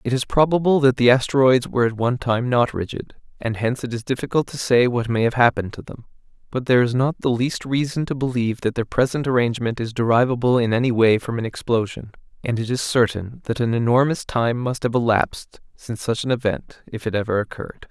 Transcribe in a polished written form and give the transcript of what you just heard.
It is probable that the asteroids were at one time not rigid, and hence it is difficult to say what may have happened to them. But there is not the least reason to believe that their present arrangement is derivable in any way from an explosion, and it is certain that an enormous time must have elapsed since such an event, if it ever occurred.